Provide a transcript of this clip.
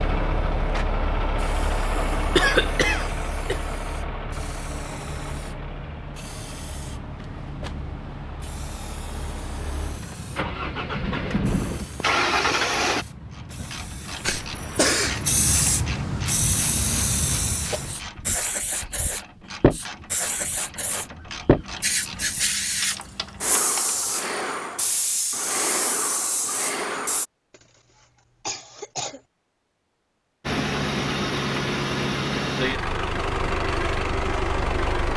(no speech)